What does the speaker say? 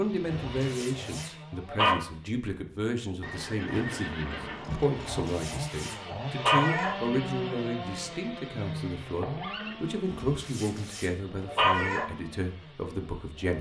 Fundamental variations in the presence of duplicate versions of the same incident point, so writers think, to two originally distinct accounts of the flood, which have been closely woven together by the final editor of the Book of Genesis.